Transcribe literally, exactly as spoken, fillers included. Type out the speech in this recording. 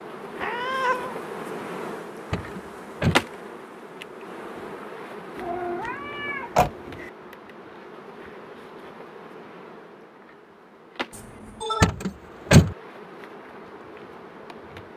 (no speech)